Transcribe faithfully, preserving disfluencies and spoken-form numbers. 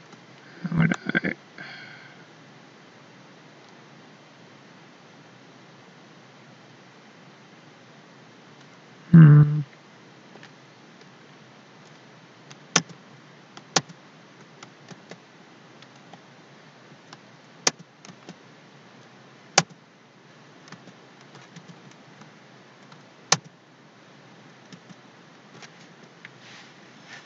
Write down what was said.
അവിടെ